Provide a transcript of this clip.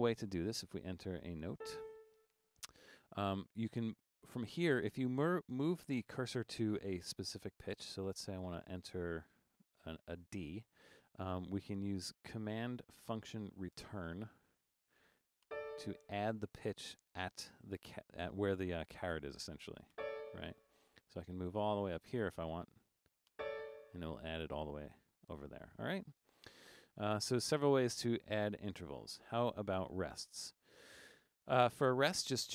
way to do this, if we enter a note, you can, from here, if you move the cursor to a specific pitch, so let's say I want to enter a D, we can use command function return to add the pitch at where the caret is, essentially, right? So I can move all the way up here if I want, and it will add it all the way over there, all right? So several ways to add intervals. How about rests? For a rest, just